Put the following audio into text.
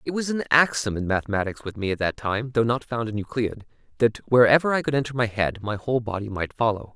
It was an axiom in mathematics with me at that time, though not found in Euclid, that wherever I could enter my head, my whole body might follow.